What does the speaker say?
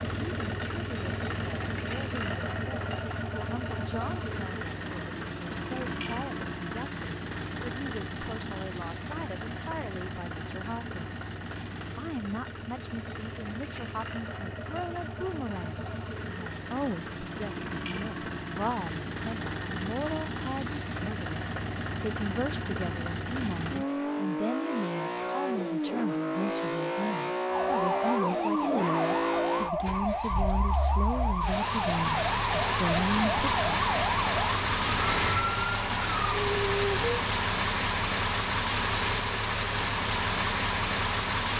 Reading trivia taught everyone except for Uncle John's telling activities were so quietly conducted that he was personally lost sight of entirely by Mr. Hopkins. "If I am not much mistaken, Mr. Hopkins has thrown a boomerang and had always possessed the most violent temper a mortal had to struggle with." They conversed together a few moments, and then the man calmly returned and went to her room. It was almost like a lamp. He began to wander slowly about the room, examining the pictures.